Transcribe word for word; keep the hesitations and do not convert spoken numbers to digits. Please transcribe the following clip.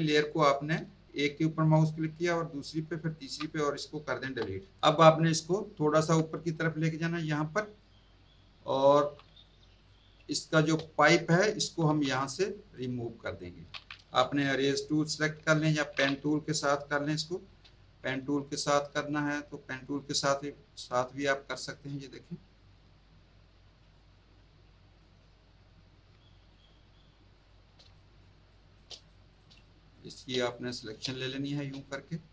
Layer को आपने एक के ऊपर माउस क्लिक किया और दूसरी पे, फिर तीसरी पे, और इसको कर दें डिलीट। अब आपने इसको थोड़ा सा ऊपर की तरफ लेके जाना यहाँ पर, और इसका जो पाइप है इसको हम यहाँ से रिमूव कर देंगे। आपने अरेज टूल सेलेक्ट कर लें या पेन टूल के साथ कर लें। इसको पेन टूल के साथ करना है तो पेन टूल के साथ साथ भी आप कर सकते हैं। ये देखें, इसकी आपने सिलेक्शन ले लेनी है यूं करके।